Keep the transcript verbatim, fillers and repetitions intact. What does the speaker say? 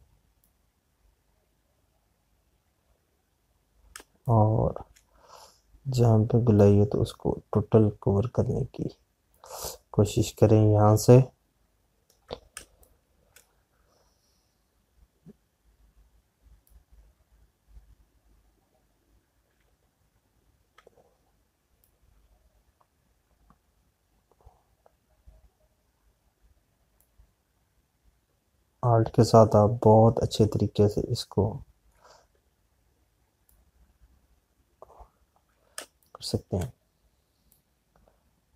और जहाँ पे गुलाई है तो उसको टोटल कवर करने की कोशिश करें यहाँ से। आर्ट के साथ आप बहुत अच्छे तरीके से इसको कर सकते हैं।